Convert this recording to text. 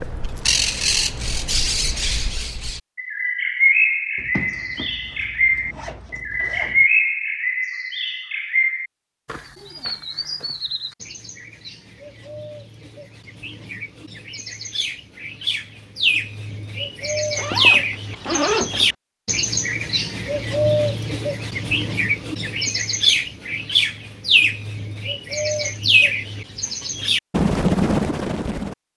(no speech)